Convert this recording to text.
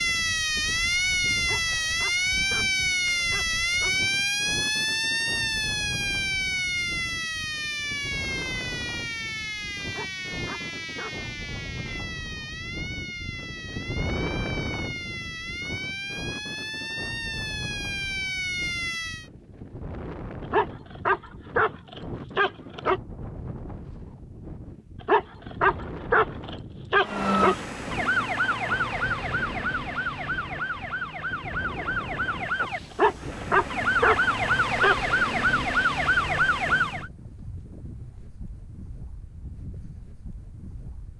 (no speech)